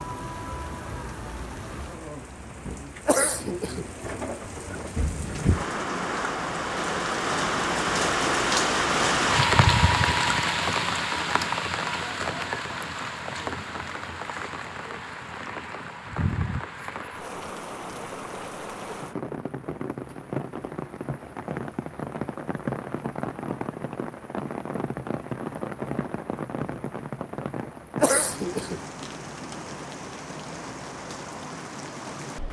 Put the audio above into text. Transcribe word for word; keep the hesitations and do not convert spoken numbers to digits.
(no speech)